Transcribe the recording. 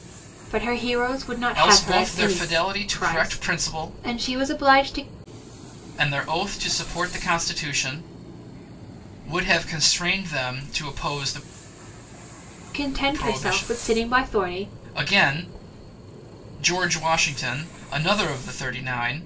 But her heroes would not have her both their fidelity to correct principle and she was obliged to and their oath to support the Constitution would have constrained them to oppose the content herself with sitting by Thorny. Again, George Washington, another of the 39,